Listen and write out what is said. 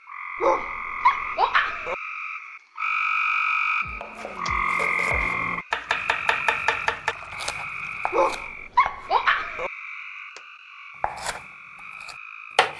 (no speech)